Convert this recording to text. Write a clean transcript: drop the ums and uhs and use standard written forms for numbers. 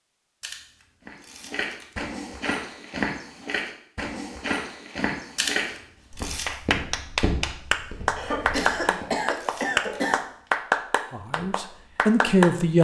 And the care of the young.